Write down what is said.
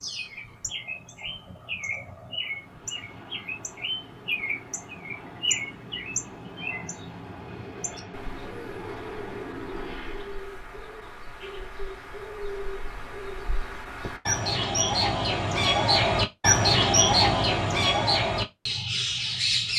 (no speech)